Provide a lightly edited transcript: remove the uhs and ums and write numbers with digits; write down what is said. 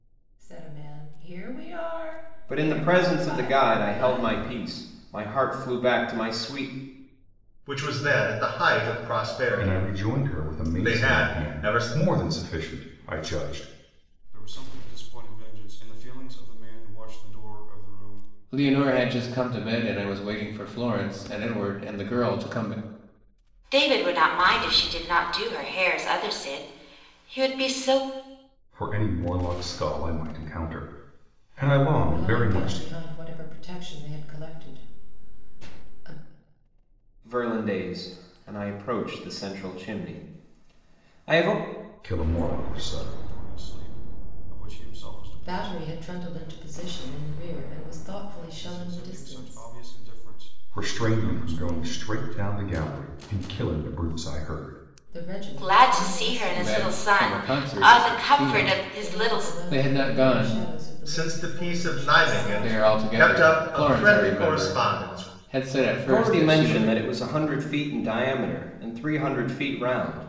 said a man. Here we are. But in the presence of the guide I held my peace. My heart flew back to my sweet, which was then at the height of prosperity. And I rejoined her with amazing they had ever more than sufficient, I judged. There was something of disappointing vengeance in the feelings of the man who watched the door of the room. Leonora had just come to bed, and I was waiting for Florence and Edward and the girl to come back. David would not mind if she did not do her hair as others did. He would be so... for any warlock skull I might encounter. And I longed very much behind whatever protection they had collected. Verlandaise, and I approached the central chimney. I have kill a warlock or so. Battery had trundled into position in the rear and was thoughtfully shelling the distance. Restraining him from going straight down the gallery and killing the brutes I heard. Glad to see her and his little son. The comfort of his little... They had not gone since the Peace of Nijmegen kept up a friendly correspondence. Had said at first. Already mentioned that it was 100 feet in diameter and 300 feet round.